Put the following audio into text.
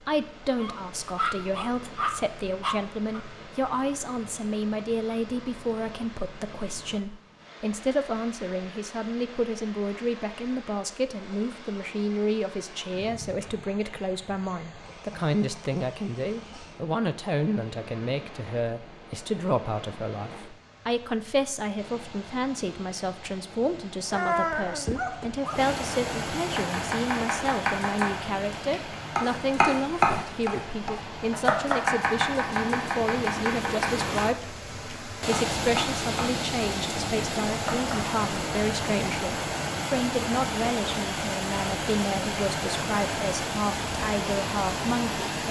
"I don't ask after your health," said the old gentleman. "Your eyes answer me, my dear lady, before I can put the question." Instead of answering, he suddenly put his embroidery back in the basket and moved the machinery of his chair so as to bring it close by mine. "The kindest thing I can do, the one atonement I can make to her, is to drop out of her life." I confess I have often fancied myself transformed into some other person, and have felt a certain pleasure in seeing myself in my new character. "Nothing to laugh at," he repeated, "in such an exhibition of human folly as you have just described." His expression suddenly changed, his face darkened and hardened very strangely. Friend did not relish meeting a man at dinner who was described as half tiger, half monkey.